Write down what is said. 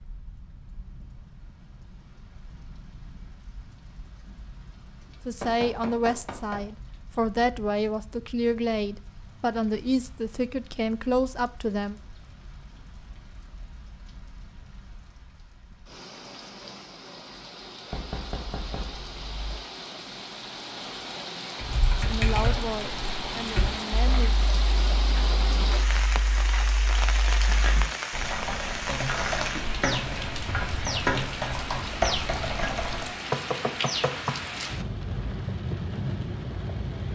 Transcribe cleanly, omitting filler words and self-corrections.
To say on the west side, for that way was the clear glade, but on the east the thicket came close up to them. In a loud voice, and a young man whispered.